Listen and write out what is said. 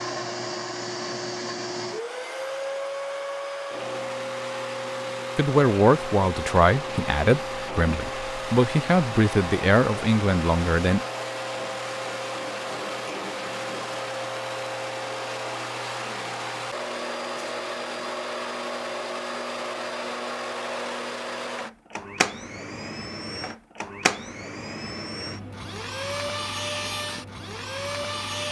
If it were worthwhile to try, he added, grimly, but he had breathed the air of England longer than